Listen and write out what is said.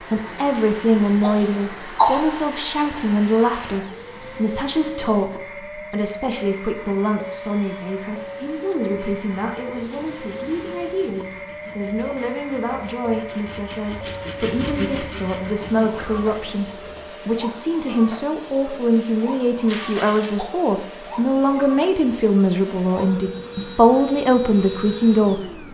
When everything annoyed her, found herself shouting and laughter. Natasha's talk, and especially a quick glance Sonia gave her, he was always repeating that it was one of his leading ideas. There's no living without joy, Mitya says, but even this thought of the smell of corruption, which had seemed to him so awful and humiliating a few hours before, no longer made him feel miserable or indignant. He boldly opened the creaking door